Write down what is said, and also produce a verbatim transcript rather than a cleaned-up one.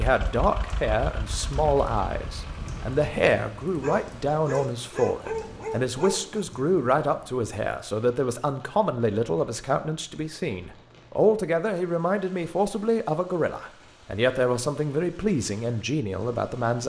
He had dark hair and small eyes, and the hair grew right down on his forehead, and his whiskers grew right up to his hair, so that there was uncommonly little of his countenance to be seen. Altogether he reminded me forcibly of a gorilla, and yet there was something very pleasing and genial about the man's